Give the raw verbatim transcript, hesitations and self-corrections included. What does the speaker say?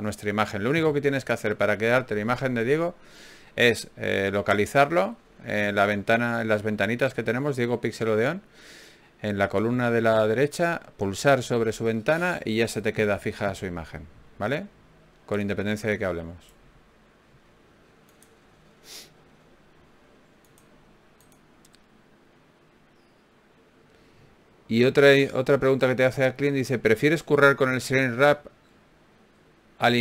nuestra imagen. Lo único que tienes que hacer para quedarte la imagen de Diego es eh, localizarlo en la ventana, en las ventanitas que tenemos, Diego Pixelodeon, en la columna de la derecha, pulsar sobre su ventana y ya se te queda fija su imagen, ¿vale? Con independencia de que hablemos. Y otra, otra pregunta que te hace a Clint, dice, ¿prefieres currar con el Shrine Wrap